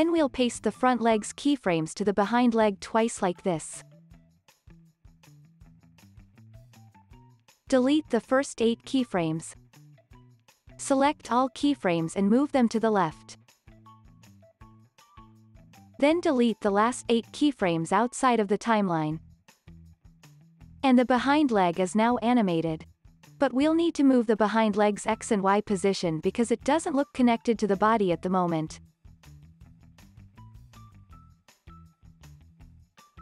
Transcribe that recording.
Then we'll paste the front leg's keyframes to the behind leg twice like this. Delete the first 8 keyframes. Select all keyframes and move them to the left. Then delete the last 8 keyframes outside of the timeline. And the behind leg is now animated. But we'll need to move the behind leg's X and Y position because it doesn't look connected to the body at the moment.